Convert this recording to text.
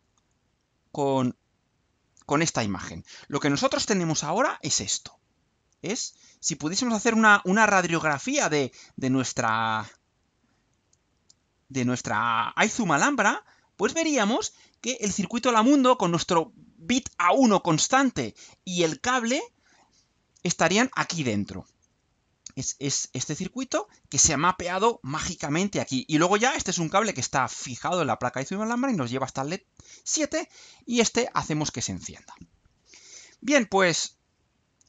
con esta imagen. Lo que nosotros tenemos ahora es esto. Es si pudiésemos hacer una radiografía de nuestra Aizum Alhambra, pues veríamos que el circuito Lamundo con nuestro bit A1 constante y el cable estarían aquí dentro. Es este circuito que se ha mapeado mágicamente aquí. Y luego ya este es un cable que está fijado en la placa Aizum Alhambra y nos lleva hasta el LED 7 y este hacemos que se encienda. Bien, pues